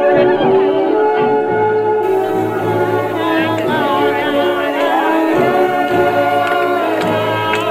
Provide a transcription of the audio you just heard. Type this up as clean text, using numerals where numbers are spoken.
(no speech)